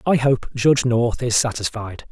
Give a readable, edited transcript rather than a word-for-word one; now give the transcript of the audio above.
I hope Judge North is satisfied.